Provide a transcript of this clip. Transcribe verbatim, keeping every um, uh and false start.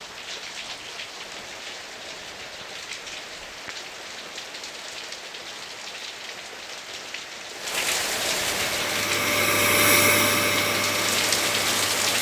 (no speech)